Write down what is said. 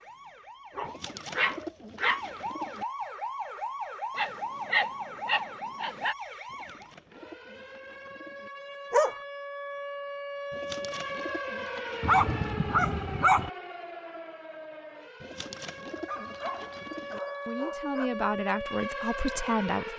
When you tell me about it afterwards, I'll pretend I was